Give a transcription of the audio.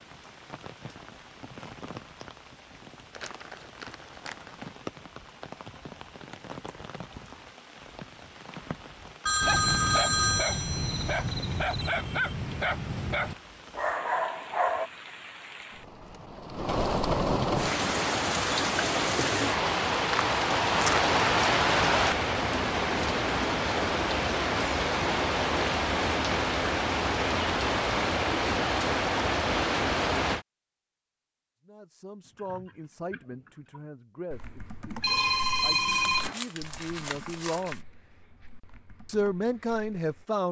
Not some strong incitement to transgress its precepts. I see you even doing nothing wrong. Sir, mankind have found